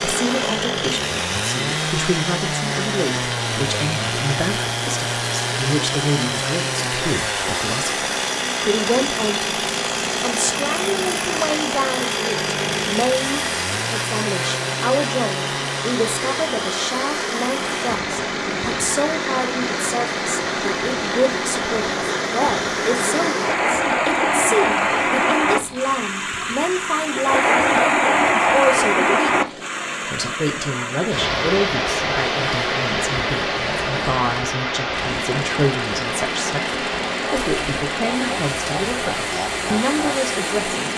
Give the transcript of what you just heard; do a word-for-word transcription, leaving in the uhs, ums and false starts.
See the altercation between Robinson and the lady, which ended in the banquet of the stars, in which the lady was raised to peer of philosophy. But he went on, and scrambling the way down the main examination, our journey, we discovered that the shaft mounted gas had so hardened its surface that it would support us. Well, if so was, it would seem that in this land men find life or so they believe. There's a great deal of rubbish introduced by indictments and abatements and bars and judgments and trojans and such stuff, of which people claim the heads to little first, numberless addresses